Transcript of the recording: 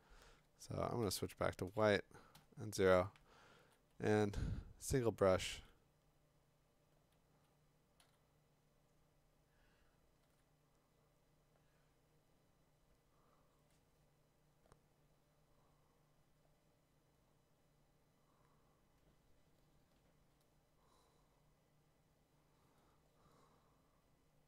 So I'm going to switch back to white and 0 and single brush.